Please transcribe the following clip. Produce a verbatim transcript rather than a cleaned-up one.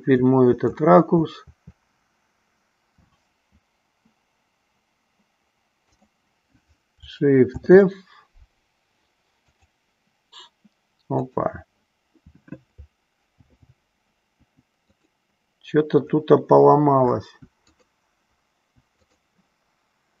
Теперь мой этот ракурс. Shift F. Опа. Что-то тут поломалось.